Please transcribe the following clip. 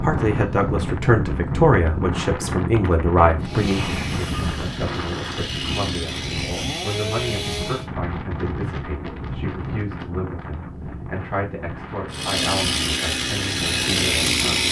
Partly had Douglas returned to Victoria when ships from England arrived, bringing information of British Columbia. When the money of his birth fund had been dissipated, she refused to live with him, and tried to export high allowances by turning her female